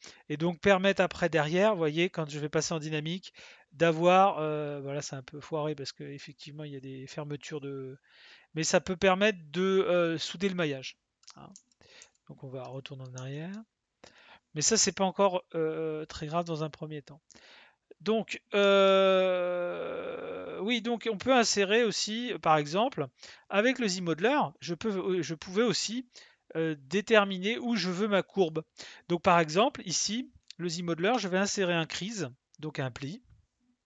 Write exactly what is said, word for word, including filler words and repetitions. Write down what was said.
et donc permettre après derrière, vous voyez, quand je vais passer en dynamique, d'avoir, euh, voilà, c'est un peu foiré parce qu'effectivement il y a des fermetures de, mais ça peut permettre de euh, souder le maillage. Hein. Donc on va retourner en arrière, mais ça c'est pas encore euh, très grave dans un premier temps. Donc euh, oui, donc on peut insérer aussi, par exemple, avec le Z-Modeler, je peux, je pouvais aussi euh, déterminer où je veux ma courbe. Donc par exemple ici, le Z-Modeler, je vais insérer un crease, donc un pli.